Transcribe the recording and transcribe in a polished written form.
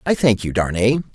I thank you, Darnay.